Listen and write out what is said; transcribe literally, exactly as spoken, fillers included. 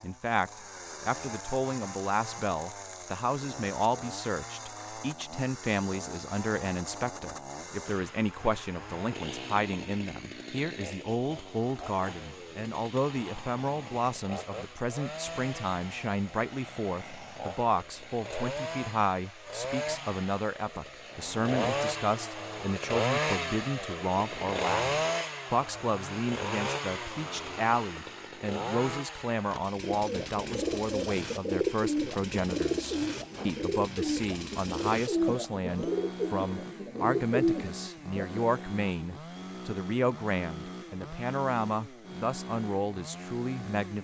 In fact, after the tolling of the last bell, the houses may all be searched. Each ten families is under an inspector, if there is any question of delinquents hiding in them. Here is the old, old garden, and although the ephemeral blossoms of the present springtime shine brightly forth, the box, full twenty feet high, speaks of another epoch. The sermon is discussed, and the children forbidden to romp or laugh. Foxgloves lean against the pleached alley, and roses clamber on a wall that doubtless bore the weight of their first progenitors. Deep above the sea, on the highest coastland, from Argamenticus near York, Maine, to the Rio Grande, and the panorama thus unrolled is truly magnificent.